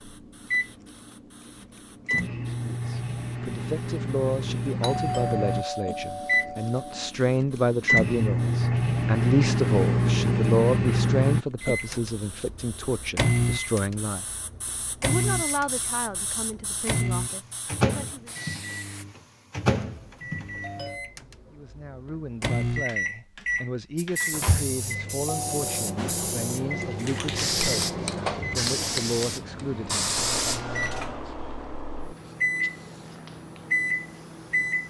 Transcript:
The defective laws should be altered by the legislature, and not strained by the tribunals. And least of all should the law be strained for the purposes of inflicting torture, destroying life. I would not allow the child to come into the printing office. He was now ruined by play, and was eager to retrieve his fallen fortune by means of lucrative posts from which the laws excluded him.